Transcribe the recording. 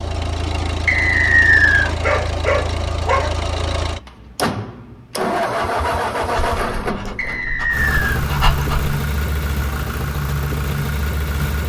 (no speech)